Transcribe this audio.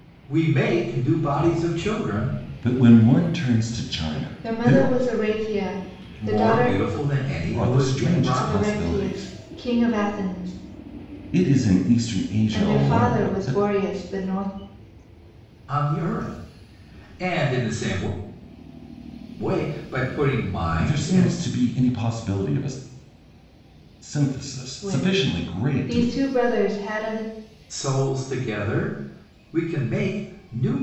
We make new bodies of children. But when one turns to China, their mother was Arachia, the daughter beautiful than any of the strangest possibilities, king of Athens. It is in Eastern Asia. And their father was Boreas, the north on the earth. And in the same way, by putting mind, there seems to be any possibility of a synthesis sufficiently great. These two brothers had souls together. We can make new